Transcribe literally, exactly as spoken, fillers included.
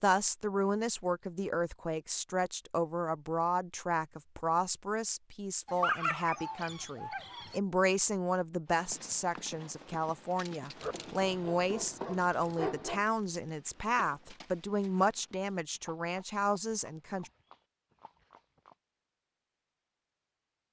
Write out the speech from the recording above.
Thus, the ruinous work of the earthquake stretched over a broad tract of prosperous, peaceful, and happy country, embracing one of the best sections of California, laying waste not only the towns in its path, but doing much damage to ranch houses and country